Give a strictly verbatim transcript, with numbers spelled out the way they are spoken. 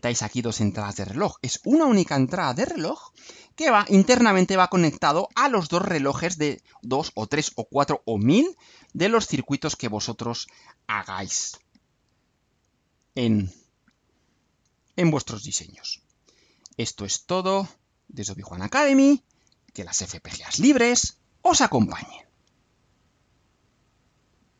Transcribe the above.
Tenéis aquí dos entradas de reloj. Es una única entrada de reloj que va internamente va conectado a los dos relojes de dos o tres o cuatro o mil de los circuitos que vosotros hagáis en, en vuestros diseños. Esto es todo desde Obi-Wan Academy. Que las F P G As libres os acompañen.